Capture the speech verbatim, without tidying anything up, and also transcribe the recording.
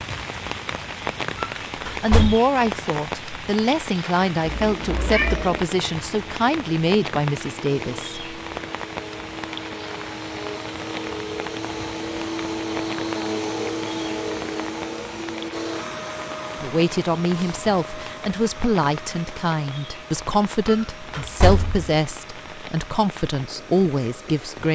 And the more I thought, the less inclined I felt to accept the proposition so kindly made by Missus Davis. He waited on me himself, and was polite and kind, was confident and self-possessed, and confidence always gives grace.